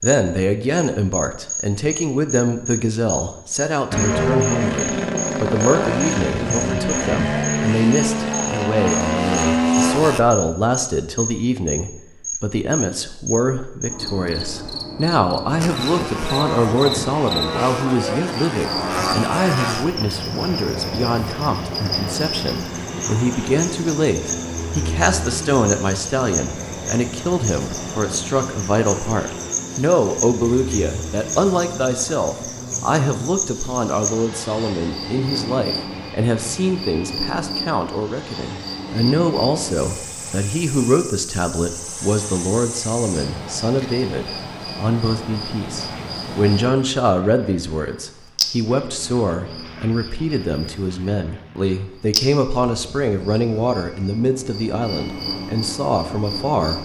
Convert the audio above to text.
Then they again embarked, and taking with them the gazelle, set out to return homeward. But the murk of evening overtook them, and they missed their way on the way. The sore battle lasted till the evening, but the emmets were victorious. Now I have looked upon our Lord Solomon while he was yet living, and I have witnessed wonders beyond count and conception. When he began to relate, he cast the stone at my stallion, and it killed him, for it struck a vital part. Know, O Bulukiya, that unlike thyself, I have looked upon our Lord Solomon in his life, and have seen things past count or reckoning. And know also that he who wrote this tablet was the Lord Solomon, son of David, on both be peace. When Janshah read these words, he wept sore, and repeated them to his men. They came upon a spring of running water in the midst of the island, and saw from afar